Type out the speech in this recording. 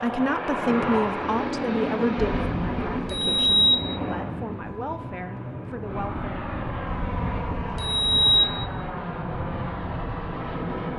I cannot bethink me of aught that he ever did for my gratification, but for my welfare, for the welfare